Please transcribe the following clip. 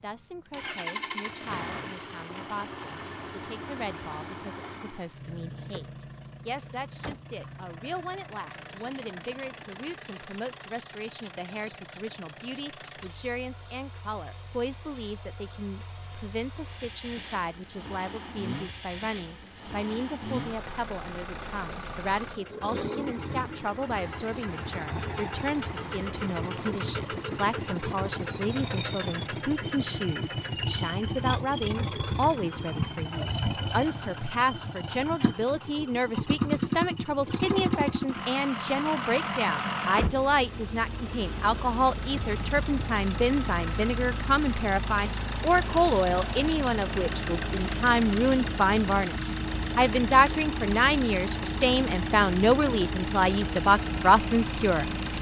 Thus in croquet, no child in a town near Boston would take the red ball because it was supposed to mean hate. Yes, that's just it. A real one at last. One that invigorates the roots and promotes the restoration of the hair to its original beauty, luxuriance, and color. Boys believe that they can prevent the stitch in the side, which is liable to be induced by running, by means of holding a pebble under the tongue. Eradicates all skin and scalp trouble by absorbing the germ. Returns the skin to normal condition. Blacks and polishes ladies' and children's boots and shoes. Shines without rubbing. Always ready for use. Unsurpassed for general debility, nervous weakness, stomach troubles, kidney infections, and general breakdown. Tide Delight does not contain alcohol, ether, turpentine, benzine, vinegar, common paraffine, or coal oil, any one of which will in time ruin fine varnish. I have been doctoring for 9 years for same and found no relief until I used a box of Rossman's Cure.